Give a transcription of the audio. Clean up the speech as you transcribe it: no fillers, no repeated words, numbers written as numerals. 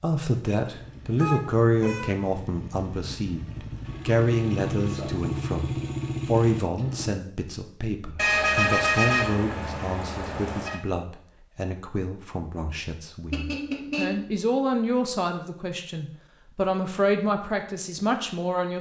After that, the little courier came often unperceived, carrying letters to and fro, for Yvonne sent bits of paper, and Gaston wrote his answers with his blood and a quill from Blanchette's wing. "And is all on your side of the question, but I'm afraid my practice is much more on your